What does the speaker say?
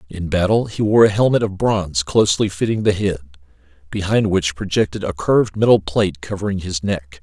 In battle, he wore a helmet of bronze closely fitting the head, behind which projected a curved metal plate covering his neck.